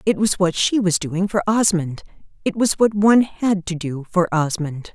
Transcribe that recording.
It was what she was doing for Osmond. It was what one had to do for Osmond.